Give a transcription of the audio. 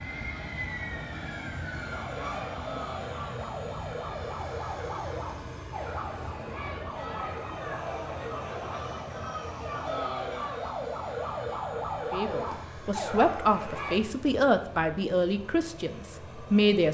Babel was swept off the face of the earth by the early Christians. May their